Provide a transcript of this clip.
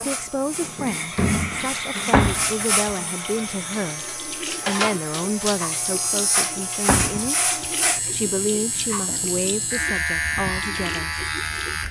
to expose a friend, such a friend as Isabella had been to her, and then their own brother so closely concerned in it, she believed she must waive the subject altogether.